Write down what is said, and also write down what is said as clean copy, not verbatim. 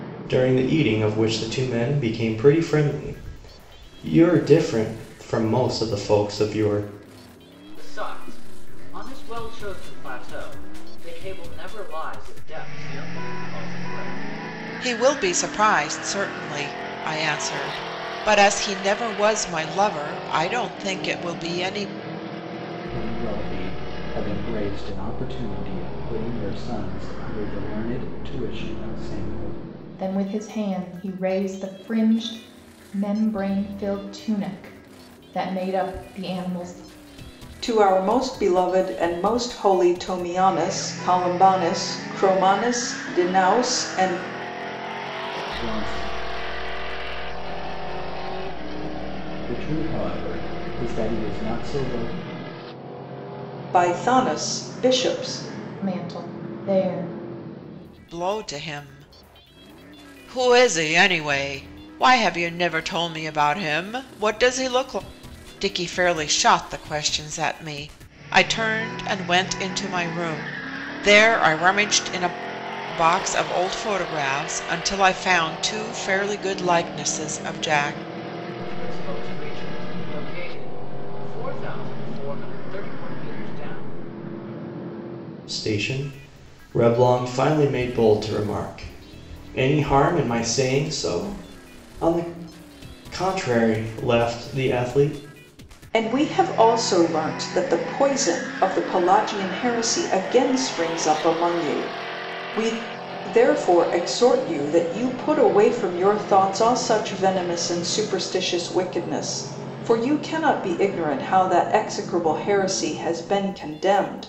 during the eating of which the two men became pretty friendly. "You're different from most of the folks of your..." Besides, on this well-chosen plateau, the cable never lies at depths the unlocked calls it great. "He will be surprised, certainly," I answered. "But as he never was my lover, I don't think it will be any..." Willoughby have embraced an opportunity of putting their sons under the learned tuition of Samuel. Then with his hand he raised the fringed, membrane-filled tunic that made up the animals. "To our most beloved and most holy Tomianus, Columbanus, Chromanus, Danaus, and..." The truth, however, is that he was not so low. "Bythanus, bishops." Mantle, there. Blow to him. "Who is he, anyway? Why have you never told me about him? What does he look like?" Dicky fairly shot the questions at me. I turned and went into my room. There I rummaged in a box of old photographs until I found 2 fairly good likenesses of Jack. Station, Reblong finally made bold to remark, "Any harm in my saying so?" "On the contrary," laughed the athlete. "And we have also learnt that the poison of the Pelagian heresy again springs up among you. We therefore exhort you that you put away from your thoughts all such venomous and superstitious wickedness, for you cannot be ignorant how that execrable heresy has been condemned.